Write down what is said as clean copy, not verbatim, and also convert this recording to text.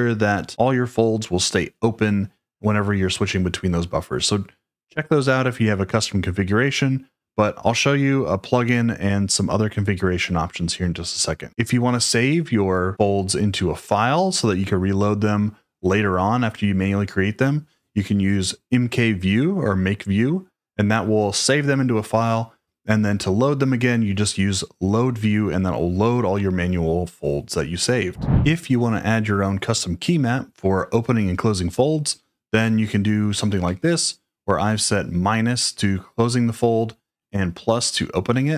that all your folds will stay open whenever you're switching between those buffers. So check those out if you have a custom configuration, but I'll show you a plugin and some other configuration options here in just a second. If you want to save your folds into a file so that you can reload them later on after you manually create them, you can use mkview or makeview, and that will save them into a file. And then to load them again, you just use load view, and that will load all your manual folds that you saved. If you want to add your own custom key map for opening and closing folds, then you can do something like this, where I've set -to closing the fold and + to opening it.